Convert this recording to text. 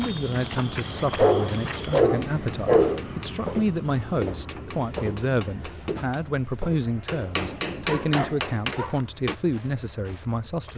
That I had come to supper with an extravagant appetite, it struck me that my host, quietly observant, had, when proposing terms, taken into account the quantity of food necessary for my sustenance.